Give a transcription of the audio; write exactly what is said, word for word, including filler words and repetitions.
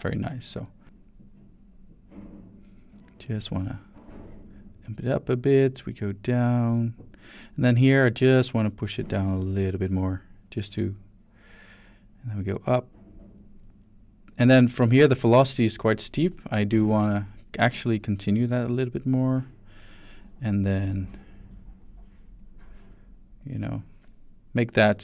very nice. So just want to amp it up a bit. We go down, and then here I just want to push it down a little bit more, just to, and then we go up. And then from here the velocity is quite steep. I do want to actually continue that a little bit more, and then, you know, make that